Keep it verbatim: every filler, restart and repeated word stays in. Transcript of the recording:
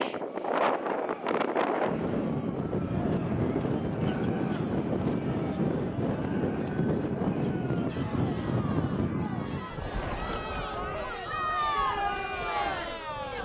Tant plus tard, tu me diras.